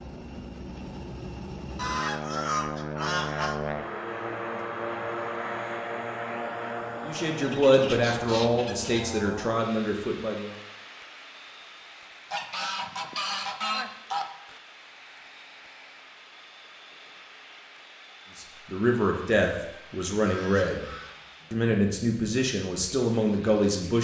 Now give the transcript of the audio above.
You shaved your blood, but after all, the states that are trodden underfoot by the... The river of death was running red. And in its new position was still among the gullies and bushes.